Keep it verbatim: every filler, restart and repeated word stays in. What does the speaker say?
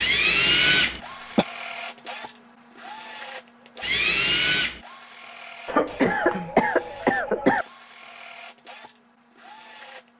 (no speech)